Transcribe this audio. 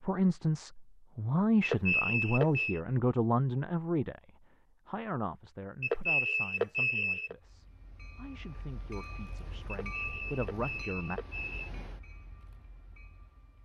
For instance, why shouldn't I dwell here and go to London every day? Hire an office there and put out a sign, something like this. I should think your feats of strength would have wrecked your